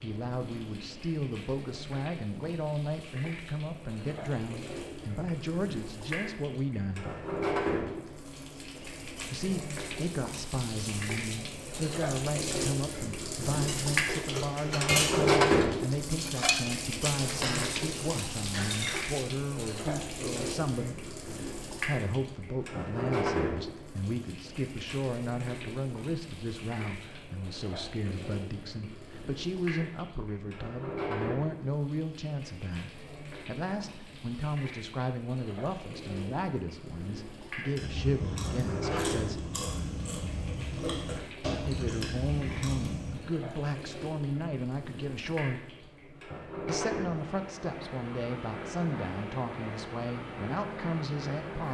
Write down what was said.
He allowed we would steal the bogus swag and wait all night for him to come up and get drowned. And by George, it's just what we done. You see, they got spies on me. They've got a right to come up and buy drinks at the bar down there, and they take that chance to bribe somebody to keep watch on me, Porter or Duke or somebody. Had to hope the boat would land us, and we could skip ashore and not have to run the risk of this row. I was so scared of Bud Dixon. But she was an upper river tub, and there weren't no real chance of that. At last, when Tom was describing one of the roughest and the raggedest ones, he gave a shiver again and says, "If it had only come a good black stormy night and I could get ashore." He's sitting on the front steps one day about sundown talking this way, when out comes his Aunt Polly.